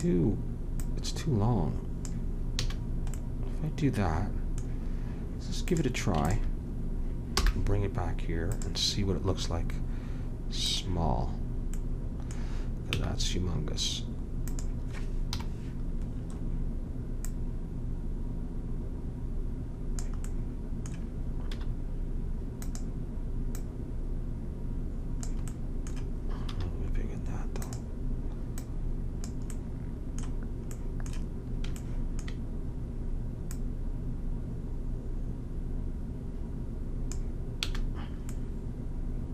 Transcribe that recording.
too long. If I do that, let's just give it a try. Bring it back here and see what it looks like. Small. That's humongous.